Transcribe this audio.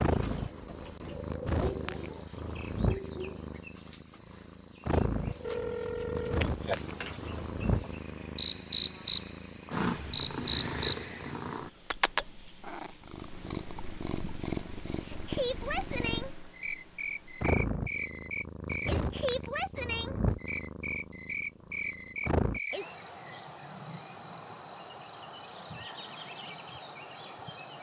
(no speech)